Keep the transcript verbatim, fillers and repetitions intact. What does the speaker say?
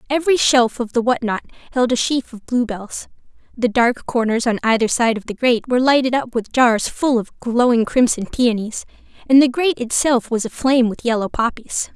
Every shelf of the whatnot held a sheaf of bluebells. The dark corners on either side of the grate were lighted up with jars full of glowing crimson peonies, and the grate itself was aflame with yellow poppies.